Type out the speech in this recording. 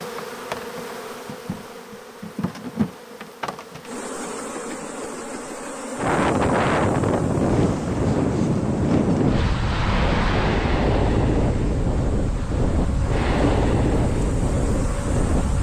(no speech)